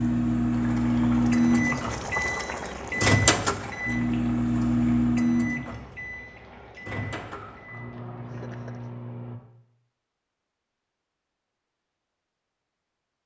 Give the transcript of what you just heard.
(no speech)